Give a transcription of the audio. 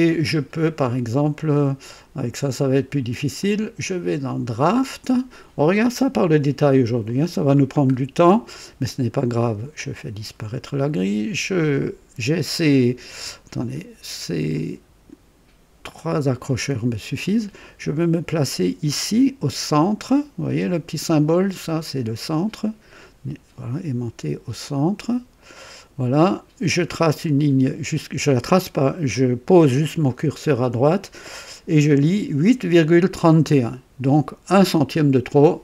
Et je peux par exemple, avec ça va être plus difficile, je vais dans Draft, on regarde ça par le détail aujourd'hui, hein, ça va nous prendre du temps, mais ce n'est pas grave, je fais disparaître la grille, j'essaie, attendez, ces 3 accrocheurs me suffisent, je vais me placer ici au centre, vous voyez le petit symbole, ça c'est le centre, voilà, aimanté au centre. Voilà, je trace une ligne, je la trace pas, je pose juste mon curseur à droite et je lis 8,31. Donc 1 centième de trop,